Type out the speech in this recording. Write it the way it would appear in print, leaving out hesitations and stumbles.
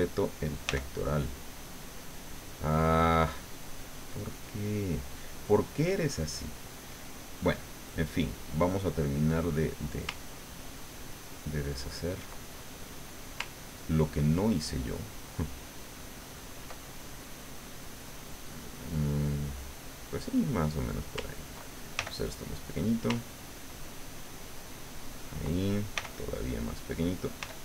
el pectoral. ¿Por qué? ¿Por qué eres así? Bueno, en fin, vamos a terminar de deshacer lo que no hice yo. Pues sí, más o menos por ahí. Vamos a hacer esto más pequeñito. Ahí, todavía más pequeñito.